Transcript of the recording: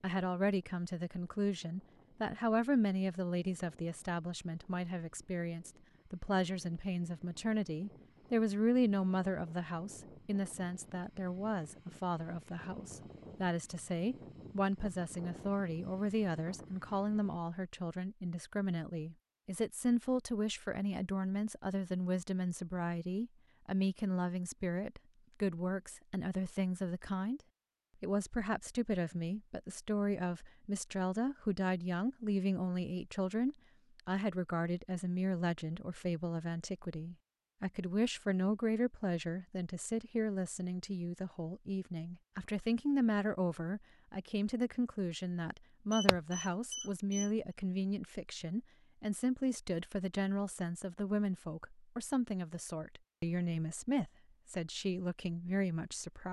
I had already come to the conclusion that however many of the ladies of the establishment might have experienced the pleasures and pains of maternity, there was really no mother of the house in the sense that there was a father of the house. That is to say, one possessing authority over the others and calling them all her children indiscriminately. Is it sinful to wish for any adornments other than wisdom and sobriety, a meek and loving spirit, good works, and other things of the kind? It was perhaps stupid of me, but the story of Mistrelda, who died young, leaving only 8 children, I had regarded as a mere legend or fable of antiquity. I could wish for no greater pleasure than to sit here listening to you the whole evening. After thinking the matter over, I came to the conclusion that mother of the house was merely a convenient fiction, and simply stood for the general sense of the womenfolk, or something of the sort. Your name is Smith, said she, looking very much surprised.